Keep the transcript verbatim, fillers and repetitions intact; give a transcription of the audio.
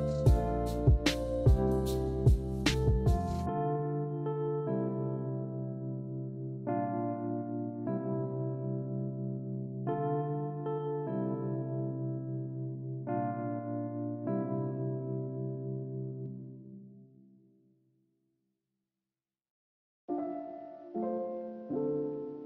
(no speech)